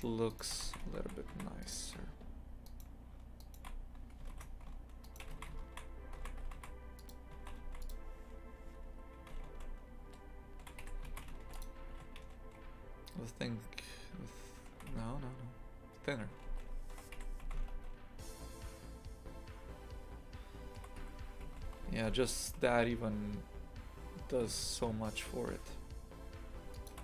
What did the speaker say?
looks a little bit nicer. I think no, thinner. Yeah, just that even does so much for it.